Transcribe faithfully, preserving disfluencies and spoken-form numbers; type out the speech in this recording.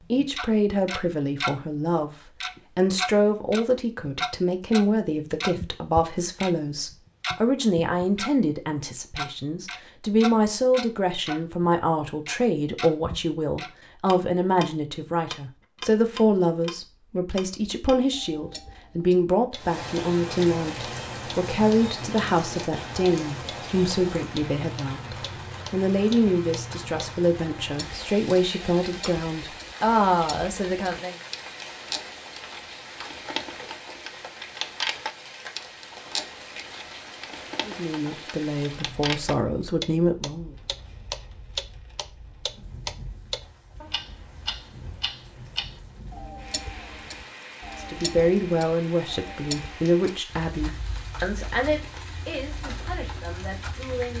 Each prayed her privily for her love, and strove all that he could to make him worthy of the gift above his fellows. Originally I intended Anticipations to be my sole digression from my art or trade, or what you will, of an imaginative writer. So the four lovers were placed each upon his shield, and being brought back in honour to Nantes, were carried to the house of that dame whom so greatly they had loved. When the lady knew this distressful adventure, straightway she fell to the ground. Ah, said the Count then. Knew much delay of the four sorrows would name it long. To be buried well and worshipfully in a rich abbey. And, and it is to punish them that fooling